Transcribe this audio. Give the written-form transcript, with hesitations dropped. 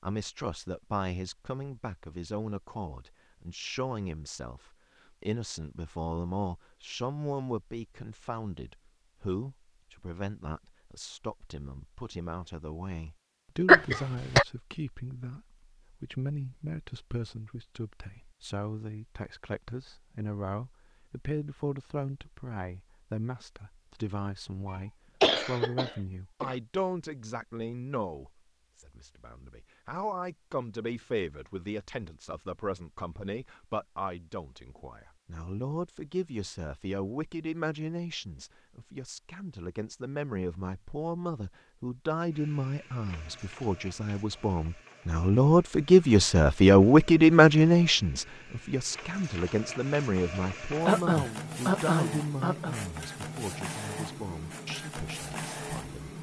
I mistrust that by his coming back of his own accord and showing himself innocent before them all, someone would be confounded, who, to prevent that, has stopped him and put him out of the way. Duly desirous of keeping that which many meritorious persons wish to obtain. So the tax collectors, in a row, appeared before the throne to pray their master to devise some way to swallow the revenue. I don't exactly know, said Mr. Bounderby, how I come to be favoured with the attendance of the present company, but I don't inquire. Now, Lord forgive you, sir, for your wicked imaginations, and for your scandal against the memory of my poor mother, who died in my arms before Josiah was born. Now, Lord forgive you, sir, for your wicked imaginations, and for your scandal against the memory of my poor mother, who died in my arms before Josiah was born.